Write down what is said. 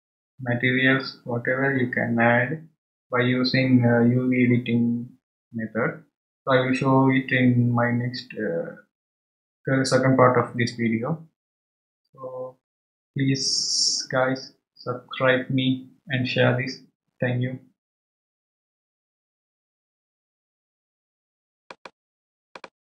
materials, whatever you can add by using UV editing method. So I will show it in my next second part of this video. So please guys, subscribe me and share this. Thank you.